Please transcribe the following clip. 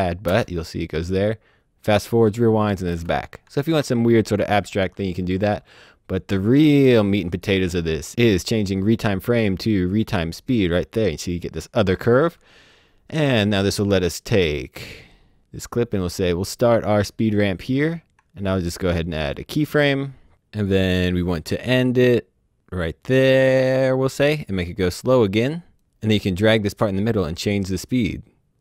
but you'll see it goes there. Fast forwards, rewinds, and it's back. So if you want some weird sort of abstract thing, you can do that. But the real meat and potatoes of this is changing retime frame to retime speed right there. You see you get this other curve. And now this will let us take this clip and we'll say we'll start our speed ramp here. And I'll just go ahead and add a keyframe. And then we want to end it right there, we'll say, and make it go slow again. And then you can drag this part in the middle and change the speed.